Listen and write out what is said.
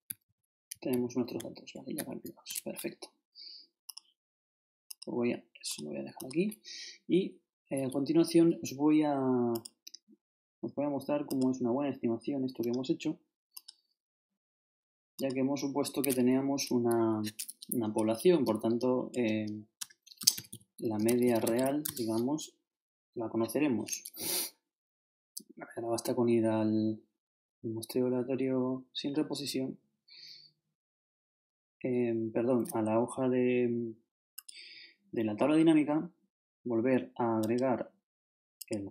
Tenemos nuestros datos, ¿vale? Ya calculados. Perfecto. Eso lo voy a dejar aquí. Y a continuación os voy a mostrar cómo es una buena estimación esto que hemos hecho, ya que hemos supuesto que teníamos una población, por tanto la media real, digamos, la conoceremos. Ahora basta con ir al muestreo aleatorio sin reposición, a la hoja de la tabla dinámica, volver a agregar el